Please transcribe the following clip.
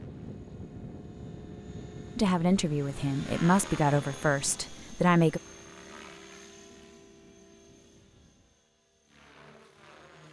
To have an interview with him, it must be got over first, that I may go.